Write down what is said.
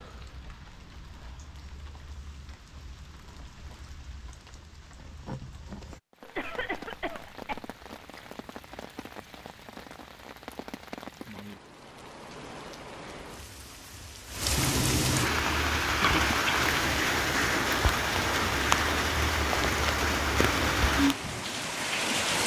(no speech)